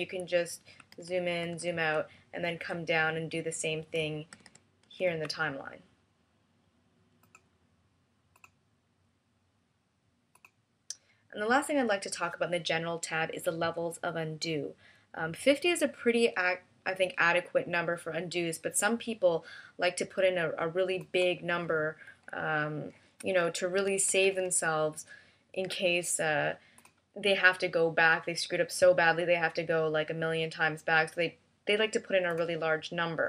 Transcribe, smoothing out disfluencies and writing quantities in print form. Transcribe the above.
You can just zoom in, zoom out, and then come down and do the same thing here in the timeline. And the last thing I'd like to talk about in the General tab is the levels of undo. 50 is a pretty, I think, adequate number for undos, but some people like to put in a really big number, you know, to really save themselves in case they have to go back. They screwed up so badly they have to go like 1,000,000 times back, so they like to put in a really large number.